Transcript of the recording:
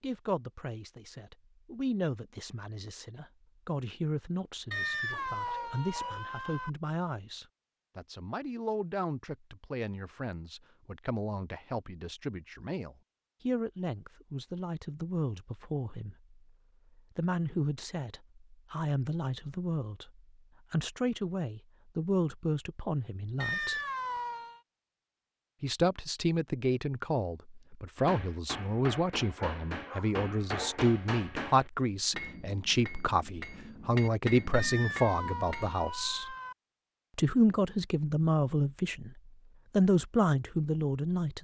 Give God the praise, they said. We know that this man is a sinner. God heareth not sinners, he replied, and this man hath opened my eyes. That's a mighty low-down trick to play on your friends who had come along to help you distribute your mail. Here at length was the light of the world before him, the man who had said, I am the light of the world. And straightway the world burst upon him in light. He stopped his team at the gate and called, but Frau Hildesmuller was watching for him. Heavy odors of stewed meat, hot grease, and cheap coffee hung like a depressing fog about the house. To whom God has given the marvel of vision, than those blind whom the Lord enlightened.